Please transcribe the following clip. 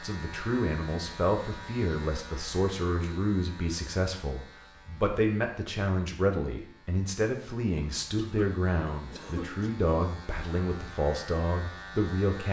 of the true animals fell for fear lest the sorcerer's ruse be successful, but they met the challenge readily, and instead of fleeing, stood their ground, the true dog battling with the false dog, the real cat